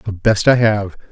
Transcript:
the best I have.